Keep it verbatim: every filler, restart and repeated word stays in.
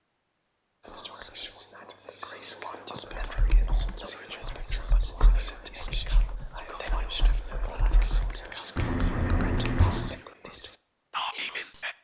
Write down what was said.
(no speech)